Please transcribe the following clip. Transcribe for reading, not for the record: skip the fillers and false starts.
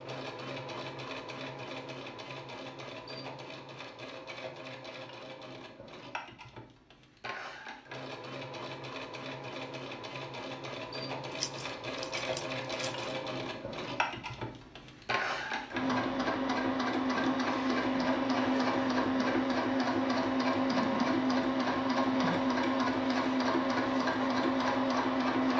(no speech)